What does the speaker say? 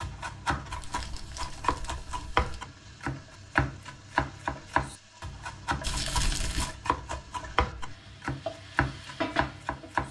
(no speech)